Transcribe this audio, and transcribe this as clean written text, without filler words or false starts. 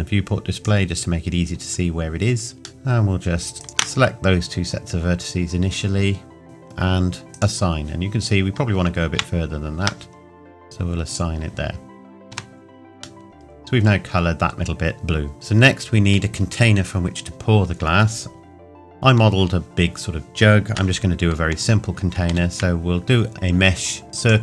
the viewport display just to make it easy to see where it is. And we'll just select those two sets of vertices initially and assign. And you can see we probably want to go a bit further than that. So we'll assign it there. So we've now coloured that middle bit blue. So next we need a container from which to pour the glass. I modelled a big sort of jug. I'm just going to do a very simple container. So we'll do a mesh circle